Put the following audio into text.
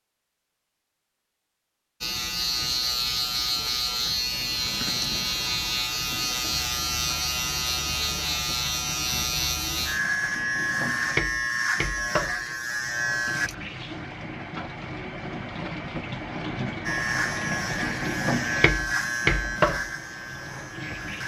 (no speech)